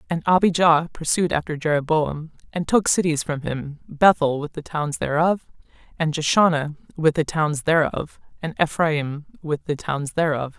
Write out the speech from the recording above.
And Abijah pursued after Jeroboam, and took cities from him, Bethel with the towns thereof, and Jeshanah with the towns thereof, and Ephraim with the towns thereof.